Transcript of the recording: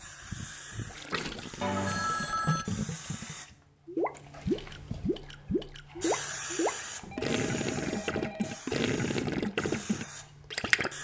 (no speech)